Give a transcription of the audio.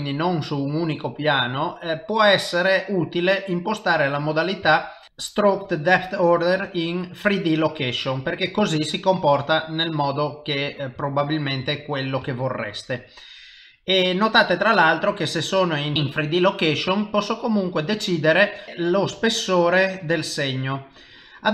quindi non su un unico piano, può essere utile impostare la modalità Stroked Depth Order in 3D Location, perché così si comporta nel modo che probabilmente è quello che vorreste. E notate tra l'altro che se sono in 3D Location posso comunque decidere lo spessore del segno.